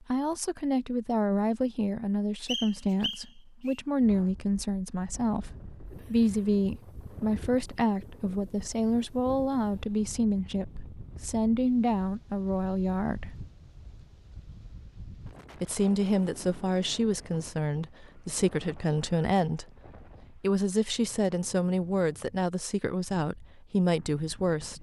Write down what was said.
I also connect with our arrival here another circumstance, which more nearly concerns myself, vis-a-vis my first act of what the sailors will allow to be seamanship, sending down a royal yard. It seemed to him that so far as she was concerned, the secret had come to an end. It was as if she said in so many words that now the secret was out, he might do his worst.